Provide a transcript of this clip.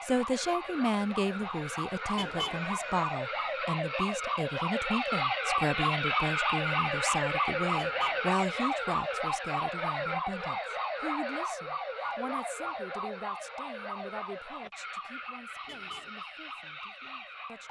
So the Shaggy Man gave the Woozy a tablet from his bottle, and the beast ate it in a twinkling. Scrubby underbrush grew on either side of the way, while huge rocks were scattered around in abundance. Who would listen? One had simply to be without stain and without reproach to keep one's place in the forefront of life.